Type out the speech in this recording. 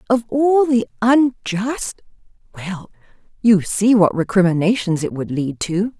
Of all the unjust? Well, you see what recriminations it would lead to.